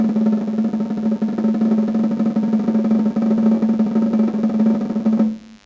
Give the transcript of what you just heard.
(no speech)